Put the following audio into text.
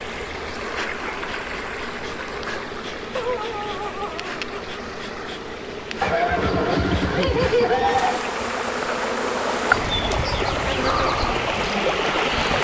(no speech)